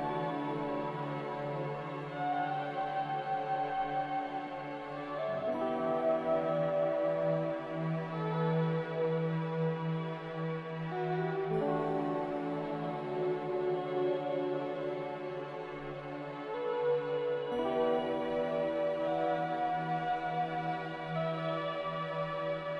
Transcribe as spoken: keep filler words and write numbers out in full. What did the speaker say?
(no speech)